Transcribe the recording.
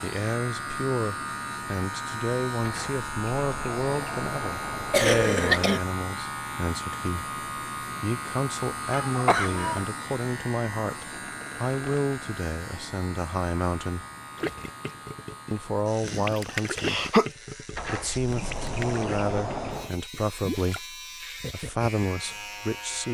The air is pure, and today one seeth more of the world than ever. Nay, mine animals, answered he, ye counsel admirably, and according to my heart. I will today ascend a high mountain, and for all wild huntsmen, it seemeth to me rather, and preferably, a fathomless, rich sea.